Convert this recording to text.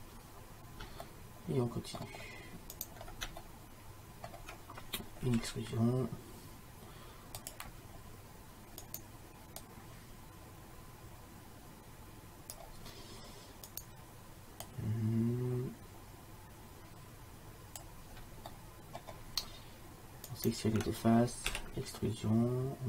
Et on continue. Une extrusion. On sélectionne les deux faces, extrusion,